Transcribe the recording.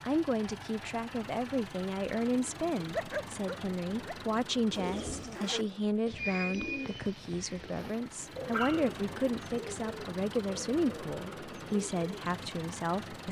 I'm going to keep track of everything I earn and spend, said Henry, watching Jess as she handed round the cookies with reverence. I wonder if we couldn't fix up a regular swimming pool, he said half to himself